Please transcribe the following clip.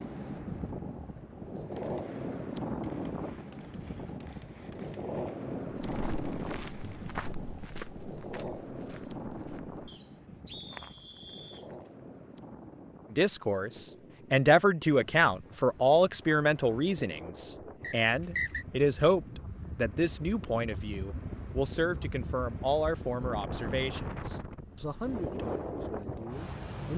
Discourse endeavored to account for all experimental reasonings, and it is hoped that this new point of view will serve to confirm all our former observations. 100 times, my dear.